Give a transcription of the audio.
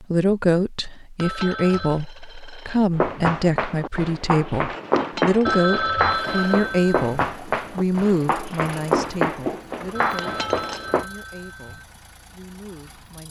Little goat, if you're able, come and deck my pretty table. Little goat, when you're able, remove my nice table. Little goat, when you're able, remove my